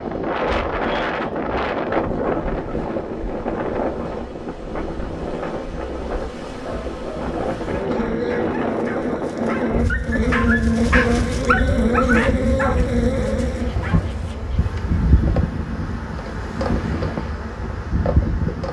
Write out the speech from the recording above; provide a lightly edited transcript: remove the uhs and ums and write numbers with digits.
(no speech)